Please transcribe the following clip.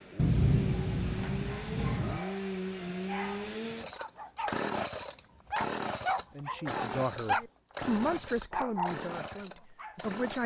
And she's the daughter of monstrous calumnies of which I